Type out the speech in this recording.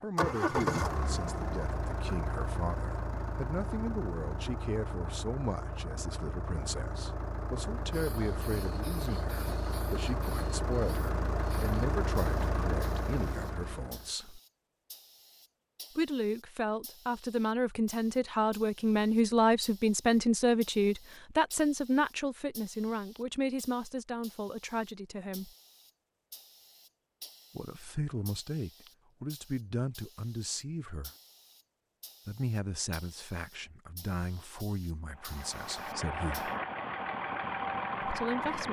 Her mother hated her since the death of the king, her father, but nothing in the world she cared for so much as this little princess, was so terribly afraid of losing her that she quite spoiled her and never tried to correct any of her faults. Good Luke felt, after the manner of contented, hard-working men whose lives have been spent in servitude, that sense of natural fitness in rank which made his master's downfall a tragedy to him. What a fatal mistake! What is to be done to undeceive her? Let me have the satisfaction of dying for you, my princess, said he. It's an investment.